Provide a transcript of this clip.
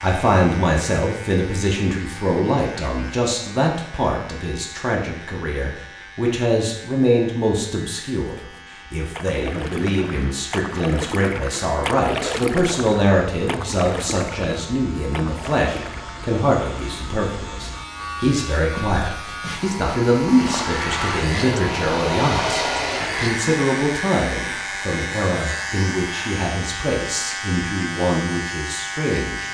I find myself in a position to throw light on just that part of his tragic career which has remained most obscure. If they who believe in Strickland's greatness are right, the personal narratives of such as knew him in the flesh can hardly be superfluous. He's very quiet. He's not in the least interested in literature or the arts. Considerable time from the era in which he had his place into one which is strange